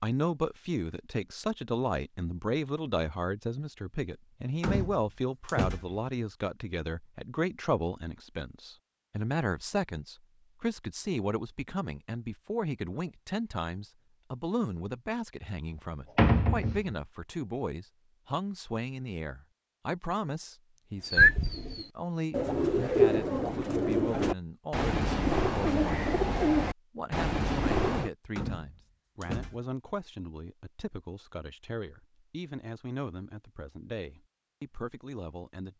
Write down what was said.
I know but few that take such a delight in the brave little Die Hards as Mr. Piggott, and he may well feel proud of the lot he has got together at great trouble and expense." In a matter of seconds Chris could see what it was becoming, and before he could wink 10 times, a balloon with a basket hanging from it, quite big enough for 2 boys, hung swaying in the air. "I promise," he said. "Only," he added, looking bewildered and almost disappointed, "what happens when I do hit 3 times?" Granite was unquestionably a typical Scottish terrier, even as we know them at the present day. Perfectly level, and the